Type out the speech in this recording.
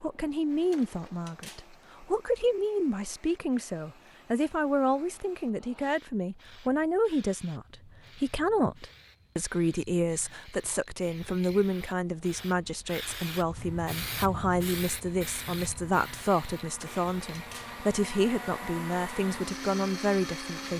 What can he mean, thought Margaret. What could he mean by speaking so, as if I were always thinking that he cared for me, when I know he does not? He cannot. His greedy ears, that sucked in from the womankind of these magistrates and wealthy men, how highly Mr. This or Mr. That thought of Mr. Thornton, that if he had not been there, things would have gone on very differently.